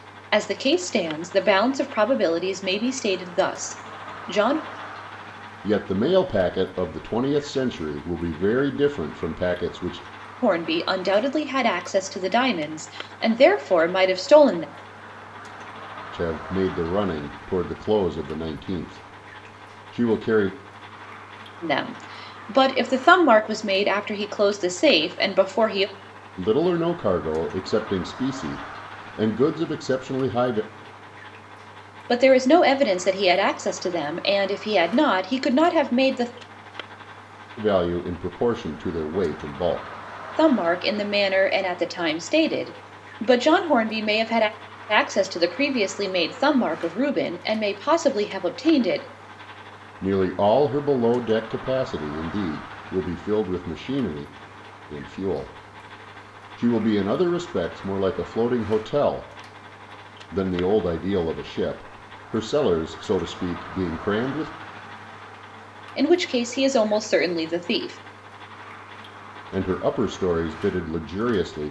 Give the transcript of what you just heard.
As the case stands, the balance of probabilities may be stated thus. John? Yet the mail packet of the 20th century will be very different from packets which Hornby undoubtedly had access to the diamonds, and therefore might have stolen them. Have made the running toward the close of the 19th. She will carry them. But if the thumb mark was made after he closed the safe and before he little or no cargo excepting specie and goods of exceptionally high but there is no evidence that he had access to them, and if he had not, he could not have made the value in proportion to their weight and bulk thumb mark in the manner and at the time stated. But John Hornby may have had access to the previously made thumb mark of Reuben, and may possibly have obtained it. Nearly all her below-deck capacity, indeed, will be filled with machinery and fuel. She will be in other respects more like a floating hotel than the old ideal of a ship, her cellars, so to speak, being crammed with, in which case he is almost certainly the thief, and her upper stories fitted luxuriously